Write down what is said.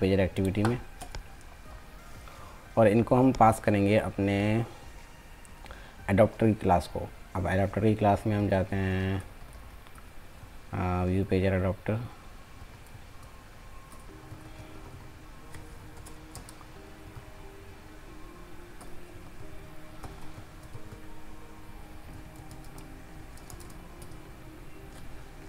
Pager activity में, और इनको हम पास करेंगे अपने एडाप्टर की क्लास को। अब एडाप्टर की क्लास में हम जाते हैं व्यू पेजर एडाप्टर,